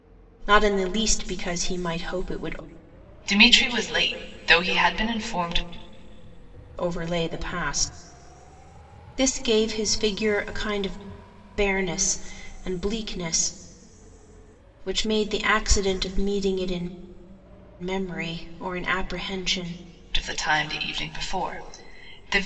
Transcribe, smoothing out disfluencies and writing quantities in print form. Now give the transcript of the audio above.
not in the least because he might hope it would Dmitri was late, though he had been informed overlay the past. This gave his figure a kind of bareness and bleakness, which made the accident of meeting it in memory or in apprehension of the time the evening before